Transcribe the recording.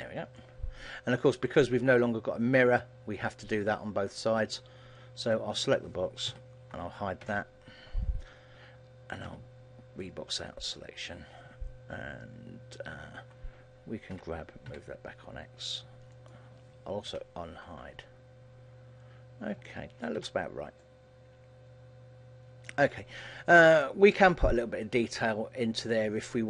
There we go. And of course, because we've no longer got a mirror, we have to do that on both sides. So I'll select the box and I'll hide that, and I'll rebox out selection, and we can move that back on X. I'll also unhide. Okay, that looks about right. Okay, we can put a little bit of detail into there if we